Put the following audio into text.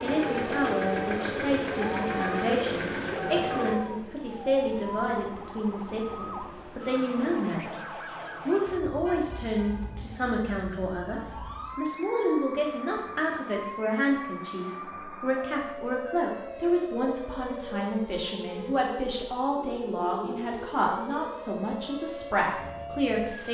every power which taste is the foundation. Excellence is pretty fairly divided between the sexes, but then you know, madam, muslin always turns to some account or other. Miss Moreland will get enough out of it for a handkerchief, or a cap, or a cloak. There was once upon a time a fisherman who had fished all day long and had caught not so much as a sprat. Clear.